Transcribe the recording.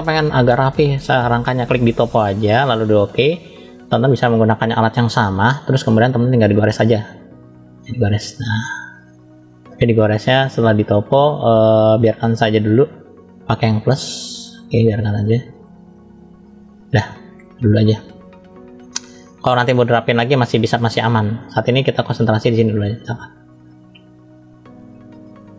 pengen agak rapi, sarankannya klik di topo aja lalu di oke. Teman-teman bisa menggunakan alat yang sama, terus kemudian teman-teman tinggal digores aja, digores. Nah, oke, digoresnya setelah di topo, biarkan saja dulu pakai yang plus. Oke, biarkan aja, dah dulu aja. Kalau nanti mau dirapin lagi masih aman. Saat ini kita konsentrasi di sini dulu aja.